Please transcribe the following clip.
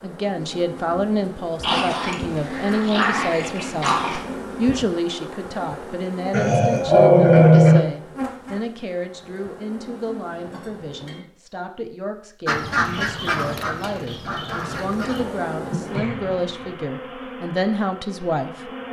Again, she had followed an impulse without thinking of anyone besides herself. Usually she could talk, but in that instant she had nothing to say. Then a carriage drew into the line of her vision, stopped at York's gate, and Mr. York alighted, and swung to the ground a slim girlish figure, and then helped his wife.